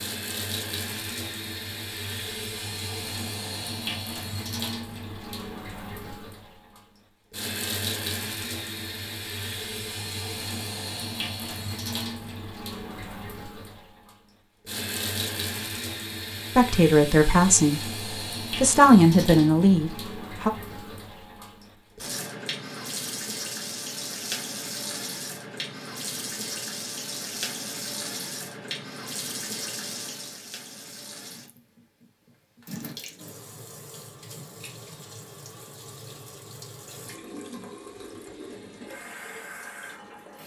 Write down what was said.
Spectator at their passing. The stallion had been in the lead.